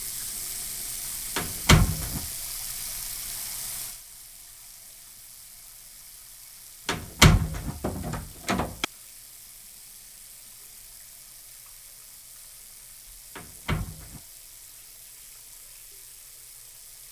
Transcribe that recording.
(no speech)